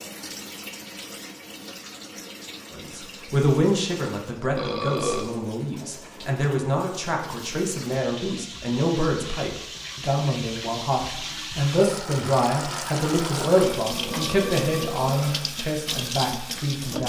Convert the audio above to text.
Where the wind shivered like the breath of ghosts among the leaves, and there was not a track or trace of man or beast, and no birds pipe. Gun wondered while hot, and thus when dry, had the look of oilcloth, and kept the head, arms, chest, and back free from